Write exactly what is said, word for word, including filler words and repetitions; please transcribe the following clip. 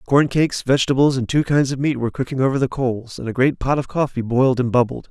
Corn cakes, vegetables, and two kinds of meat were cooking over the coals, and a great pot of coffee boiled and bubbled.